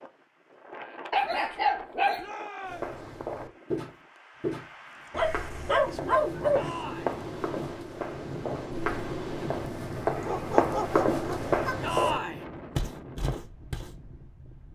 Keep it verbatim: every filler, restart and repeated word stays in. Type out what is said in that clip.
(no speech)